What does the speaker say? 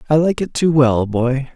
I like it too well, boy.